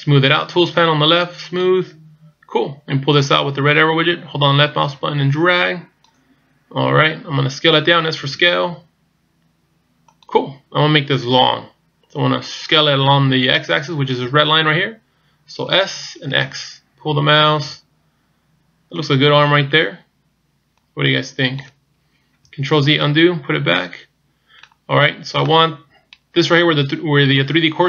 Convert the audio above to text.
Smooth it out. Tools panel on the left. Smooth. Cool. And pull this out with the red arrow widget. Hold on left mouse button and drag. Alright. I'm going to scale that down. That's for scale. Cool. I'm going to make this long. So I'm going to scale it along the x-axis, which is this red line right here. So S and X. Pull the mouse. It looks like a good arm right there. What do you guys think? Control Z, undo, put it back. Alright, so I want this right here where the 3D course